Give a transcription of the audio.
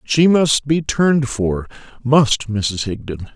She must be turned for, must Mrs. Higdon.